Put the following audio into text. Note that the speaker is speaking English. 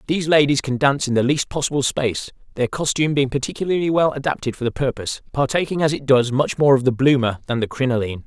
These ladies can dance in the least possible space, their costume being particularly well adapted for the purpose, partaking as it does much more of the bloomer than the crinoline.